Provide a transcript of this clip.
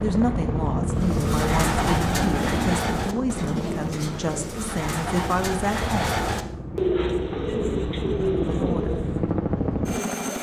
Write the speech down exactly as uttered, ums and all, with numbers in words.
There's nothing lost leaving my mom's living here because the voicemail comes in just the same as if I was at home.